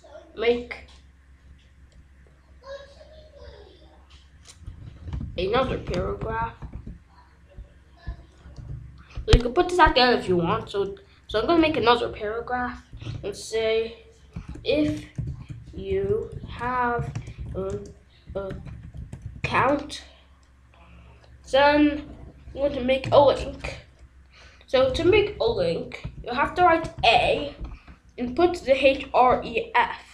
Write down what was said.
make another paragraph. You can put this at the end if you want. So I'm gonna make another paragraph and say, if you have an account, then I'm going to make a link. So to make a link, you have to write A and put the href.